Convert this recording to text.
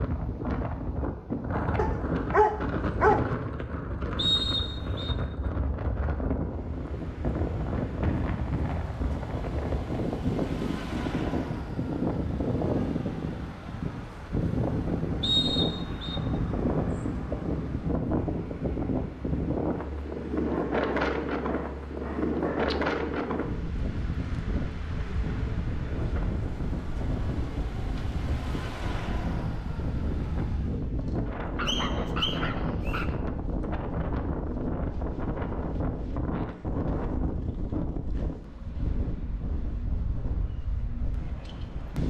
(no speech)